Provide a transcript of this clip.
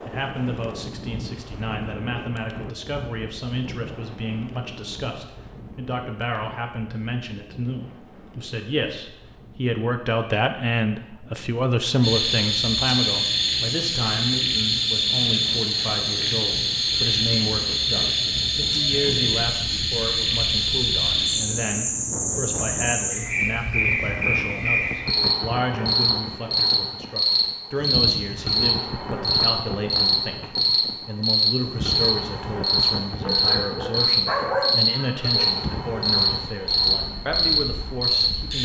It happened about 1669 that a mathematical discovery of some interest was being much discussed, and Dr. Barrow happened to mention it to Newton, who said yes, he had worked out that and a few other similar things some time ago. By this time, Newton was only 45 years old, but his main work was done. 50 years elapsed before it was much improved on, and then, first by Hadley, and afterwards by Herschel and others, large and good reflectors were constructed. During those years, he lived but to calculate and think, and the most ludicrous stories are told concerning his entire absorption and inattention to ordinary affairs of life. Gravity was the force keeping